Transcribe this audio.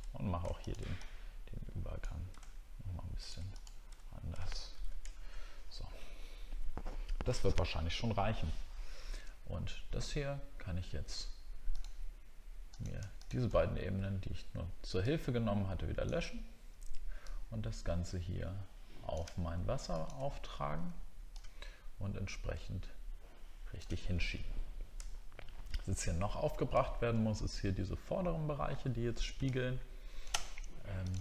Und mache auch hier den Übergang nochmal ein bisschen anders. So. Das wird wahrscheinlich schon reichen. Und das hier kann ich jetzt mir diese beiden Ebenen, die ich nur zur Hilfe genommen hatte, wieder löschen und das Ganze hier auf mein Wasser auftragen und entsprechend richtig hinschieben. Was jetzt hier noch aufgebracht werden muss, ist hier diese vorderen Bereiche, die jetzt spiegeln.